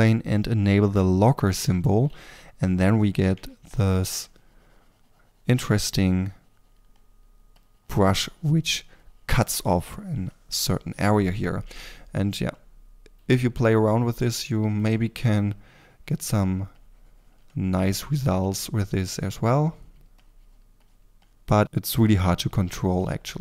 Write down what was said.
and enable the locker symbol, and then we get this interesting brush which cuts off a certain area here. And yeah, if you play around with this, you maybe can get some nice results with this as well, but it's really hard to control actually.